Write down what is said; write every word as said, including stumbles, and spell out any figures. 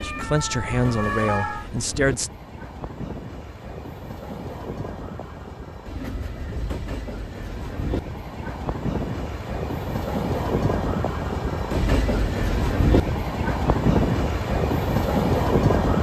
She clenched her hands on the rail and stared.